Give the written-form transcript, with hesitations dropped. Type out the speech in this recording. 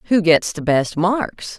Who gets the best marks?